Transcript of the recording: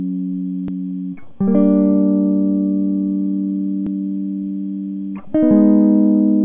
(no speech)